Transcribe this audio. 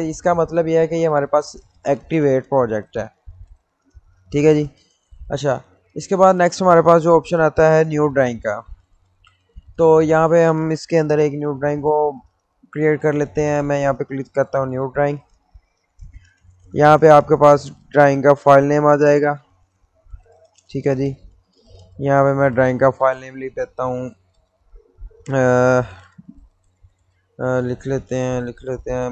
इसका मतलब यह है कि ये हमारे पास एक्टिवेट प्रोजेक्ट है, ठीक है जी। अच्छा, इसके बाद नेक्स्ट हमारे पास जो ऑप्शन आता है न्यू ड्राइंग का, तो यहाँ पे हम इसके अंदर एक न्यू ड्राइंग को क्रिएट कर लेते हैं। मैं यहाँ पे क्लिक करता हूँ न्यू ड्राइंग। यहाँ पे आपके पास ड्राइंग का फाइल नेम आ जाएगा, ठीक है जी। यहाँ पे मैं ड्राइंग का फाइल नेम लिख देता हूँ, लिख लेते हैं